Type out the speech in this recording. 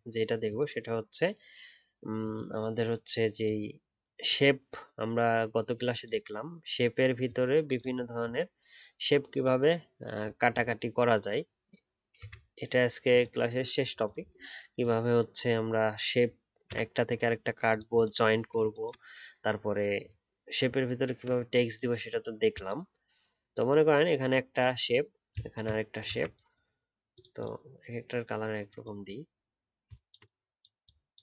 যেটা দেখব সেটা হচ্ছে আমাদের হচ্ছে যেই শেপ আমরা গত ক্লাসে দেখলাম, শেপের ভিতরে বিভিন্ন ধরনের শেপ কিভাবে কাটাকাটি করা যায়, এটা আজকে ক্লাসের শেষ টপিক। কিভাবে হচ্ছে আমরা শেপ একটা থেকে আরেকটা কাটবো, জয়েন্ট করব, তারপরে শেপের ভিতরে কিভাবে টেক্সট দিব সেটা তো দেখলাম। তো মনে করেন এখানে একটা শেপ, এখানে আরেকটা শেপ, তো এক একটার কালার একরকম দিই।